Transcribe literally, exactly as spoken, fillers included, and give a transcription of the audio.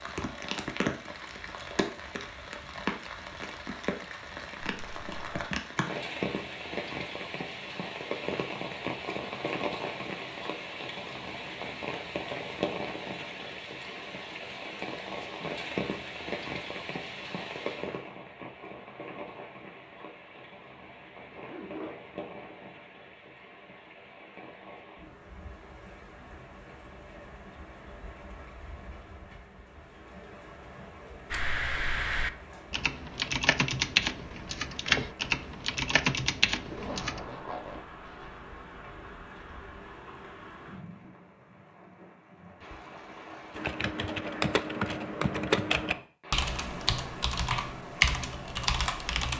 (no speech)